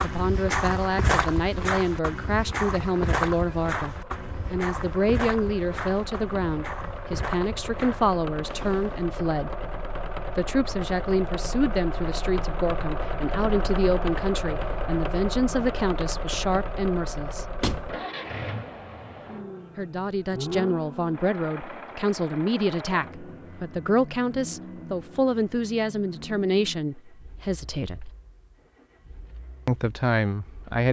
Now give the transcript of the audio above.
The ponderous battle-axe of the Knight of Leyenburg crashed through the helmet of the Lord of Arkell, and as the brave young leader fell to the ground, his panic-stricken followers turned and fled. The troops of Jacqueline pursued them through the streets of Gorkum and out into the open country, and the vengeance of the Countess was sharp and merciless. Her doughty Dutch general, von Brederode, counseled immediate attack, but the girl Countess, though full of enthusiasm and determination, hesitated. Length of time I had